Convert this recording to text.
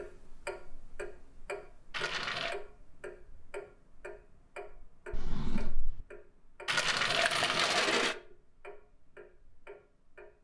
(no speech)